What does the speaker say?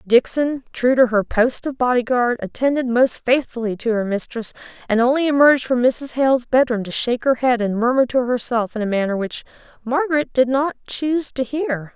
Dixon, true to her post of bodyguard, attended most faithfully to her mistress, and only emerged from Mrs. Hale's bedroom to shake her head and murmur to herself in a manner which Margaret did not choose to hear.